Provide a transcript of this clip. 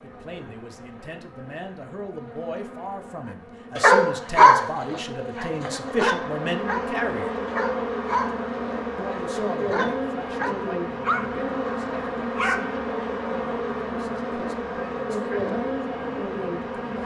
Plainly was the intent of the man to hurl the boy far from him, as soon as Tad's body should have attained sufficient momentum to carry it. He saw the light flash of lightning.